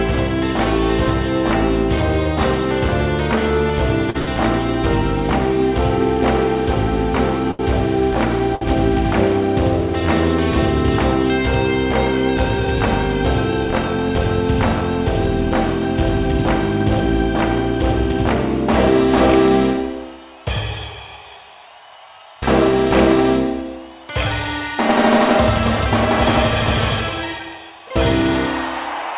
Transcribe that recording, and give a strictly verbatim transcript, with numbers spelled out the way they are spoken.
(no speech)